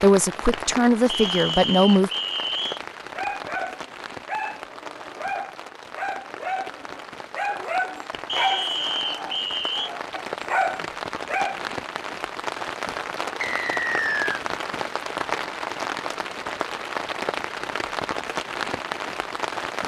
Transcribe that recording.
There was a quick turn of the figure, but no move.